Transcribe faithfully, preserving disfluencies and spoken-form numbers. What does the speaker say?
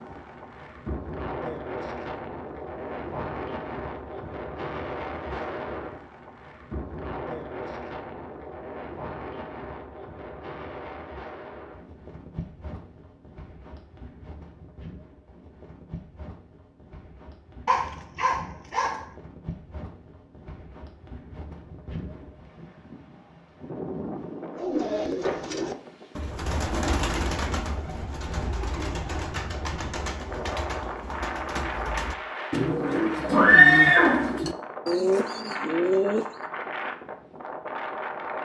(no speech)